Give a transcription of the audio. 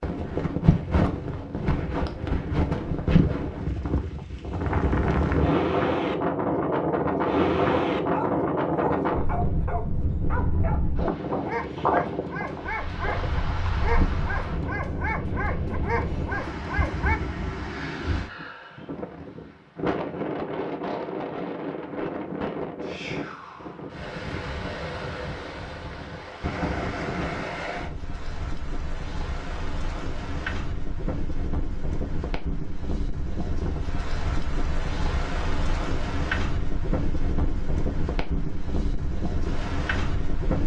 (no speech)